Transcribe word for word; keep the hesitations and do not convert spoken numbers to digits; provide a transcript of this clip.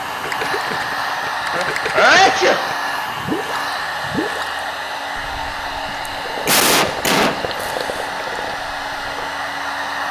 Achoo!